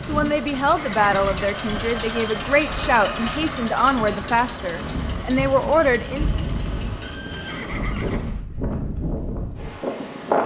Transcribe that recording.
So when they beheld the battle of their kindred, they gave a great shout and hastened onward the faster, and they were ordered into